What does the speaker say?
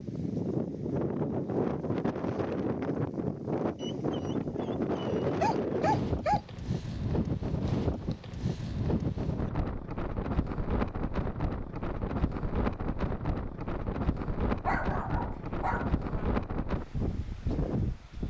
(no speech)